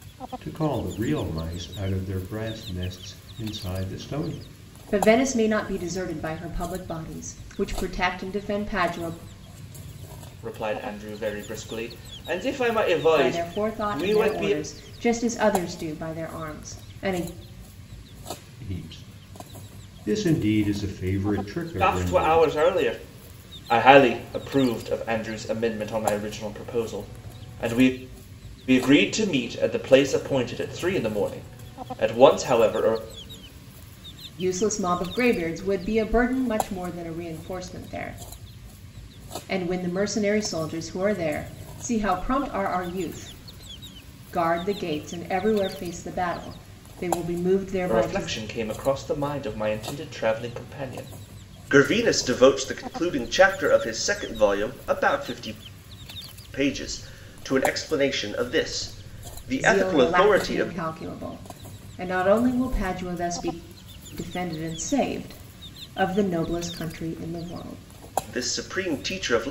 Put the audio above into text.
to call the real mice out of their brass nests inside the stone. But Venice may not be deserted by her public bodies, which protect and defend Padua, replied Andrew very briskly, and if I might advise, by their forethought and their orders, just as others do by their arms. And this indeed is a favorite trick of That's what hours earlier. I highly approved of Andrew's amendment on my original proposal, and we agreed to meet at the place appointed at 3 in the morning. At once, however, a useless mob of graybeards would be a burden much more than a reinforcement there. And when the mercenary soldiers who are there see how prompt are our youth, guard the gates and everywhere face the battle, they will be moved thereby. A reflection came across the mind of my intended traveling companion. Gervinus devotes the concluding chapter of his second volume, about 50 pages, to an explanation of this. The ethical authority of incalculable, and not only will Padua thus be defended and saved, of the noblest country in the world. This supreme teacher of